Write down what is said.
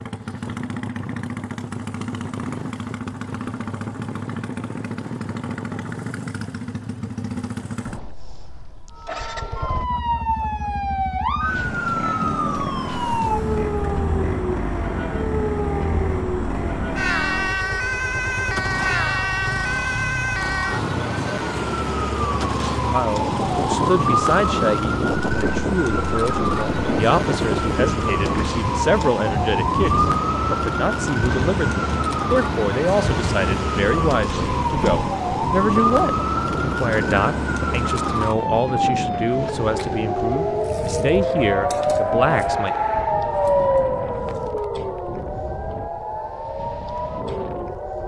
Stood beside Shaggy and truly thrilled with him. The officers who hesitated received several energetic kicks, but could not see who delivered them. Therefore, they also decided, very wisely, to go. Never knew what? Inquired Dot, anxious to know all that she should do so as to be improved. Stay here, the blacks might...